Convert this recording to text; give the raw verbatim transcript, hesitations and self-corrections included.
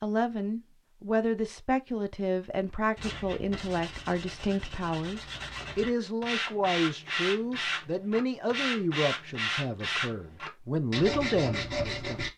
eleven. Whether the speculative and practical intellect are distinct powers. It is likewise true that many other eruptions have occurred when little damage was done.